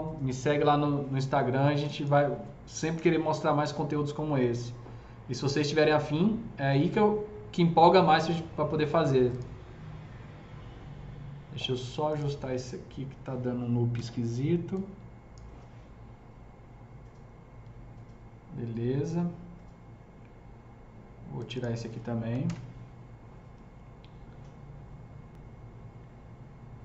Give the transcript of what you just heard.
Me segue lá no Instagram, a gente vai sempre querer mostrar mais conteúdos como esse. E se vocês tiverem afim, é aí que empolga mais para poder fazer. Deixa eu só ajustar esse aqui que tá dando um loop esquisito. Beleza. Vou tirar esse aqui também.